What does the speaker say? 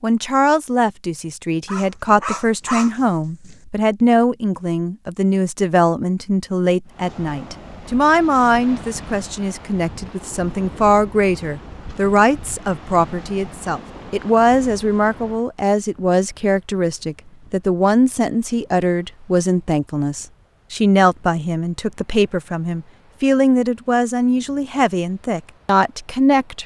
When Charles left Ducie Street, he had caught the first train home, but had no inkling of the newest development until late at night. To my mind, this question is connected with something far greater, the rights of property itself. It was as remarkable as it was characteristic that the one sentence he uttered was in thankfulness. She knelt by him and took the paper from him, feeling that it was unusually heavy and thick. Not connect